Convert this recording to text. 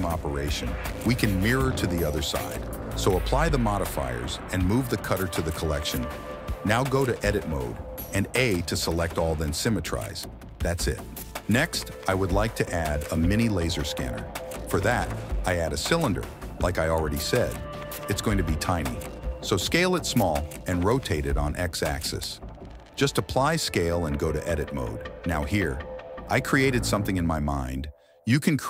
operation, we can mirror to the other side. So apply the modifiers and move the cutter to the collection. Now go to Edit Mode and A to select all, then symmetrize. That's it. Next, I would like to add a mini laser scanner. For that, I add a cylinder, like I already said. It's going to be tiny. So scale it small and rotate it on X-axis. Just apply scale and go to Edit Mode. Now here, I created something in my mind. You can create